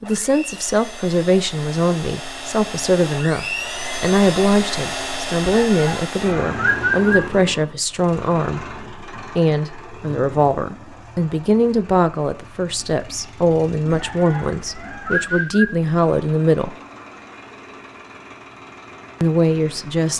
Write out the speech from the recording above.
But the sense of self-preservation was on me, self-assertive enough, and I obliged him, stumbling in at the door under the pressure of his strong arm and of the revolver, and beginning to boggle at the first steps, old and much worn ones, which were deeply hollowed in the middle, in the way you're suggesting.